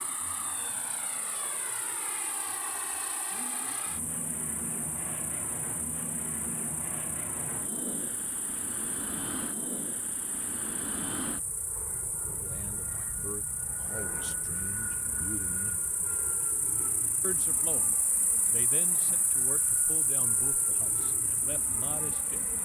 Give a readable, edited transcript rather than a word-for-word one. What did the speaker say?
Always strange and new to me. Birds are blowing. They then set to work to pull down both the huts and left not a stick.